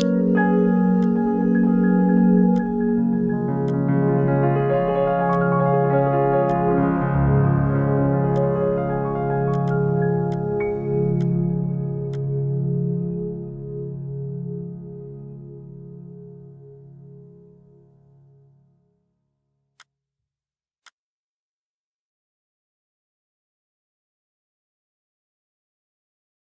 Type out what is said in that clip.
(no speech)